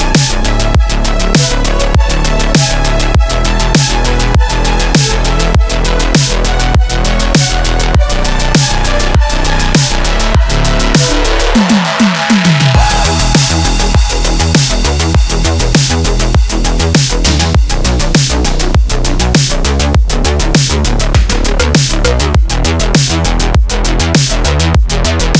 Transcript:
(no speech)